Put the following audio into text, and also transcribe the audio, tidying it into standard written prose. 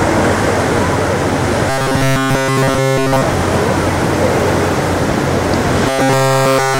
(no speech)